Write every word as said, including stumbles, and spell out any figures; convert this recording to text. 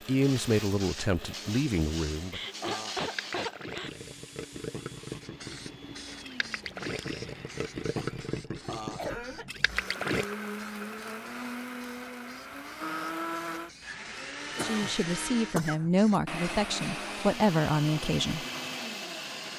Eames made a little attempt at leaving the room, she should receive from him no mark of affection, whatever on the occasion.